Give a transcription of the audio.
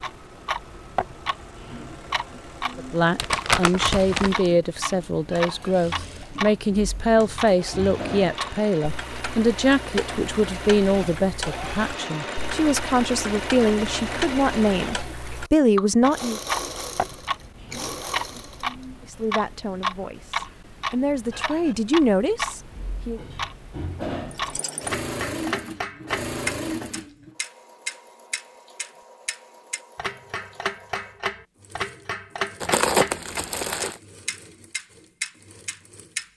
The black, unshaven beard of several days' growth, making his pale face look yet paler, and a jacket which would have been all the better for patching. She was conscious of a feeling which she could not name. Billy was not precisely that tone of voice. And there's the tray, did you notice?